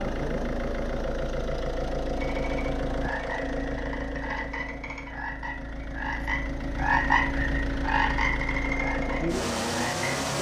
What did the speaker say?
(no speech)